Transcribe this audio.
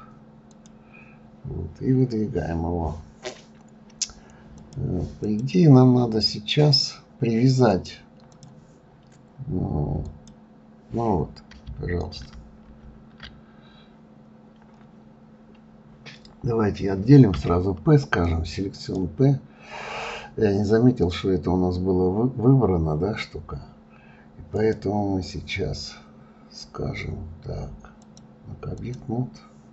Вот, и выдвигаем его. По идее, нам надо сейчас привязать. Ну вот, пожалуйста. Давайте отделим сразу P, скажем, селекцион P. Я не заметил, что это у нас было выбрано, да, штука. И поэтому мы сейчас скажем так, объект мод.